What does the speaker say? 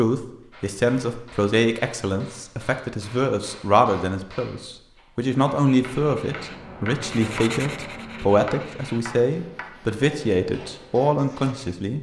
truth, his sense of prosaic excellence affected his verse rather than his prose, which is not only fervid, richly figured, poetic as we say, but vitiated, all unconsciously,